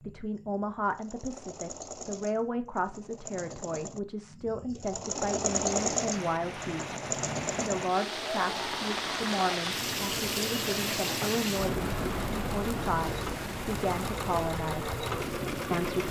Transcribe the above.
Between Omaha and the Pacific, the railway crosses a territory which is still infested by Indians and wild beasts. The large tract which the Mormons, after being given from Illinois in 1845, began to colonize.